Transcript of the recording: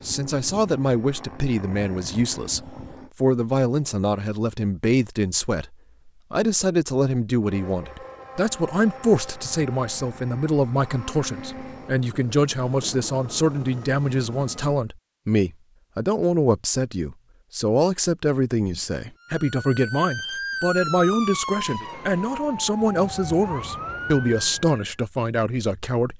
since I saw that my wish to pity the man was useless, for the violin sonata had left him bathed in sweat, I decided to let him do what he wanted. That's what I'm forced to say to myself in the middle of my contortions, and you can judge how much this uncertainty damages one's talent. Me. I don't want to upset you, so I'll accept everything you say. Happy to forget mine, but at my own discretion, and not on someone else's orders. He'll be astonished to find out he's a coward